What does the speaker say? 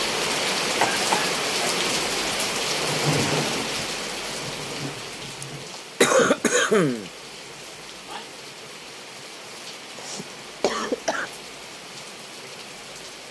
(no speech)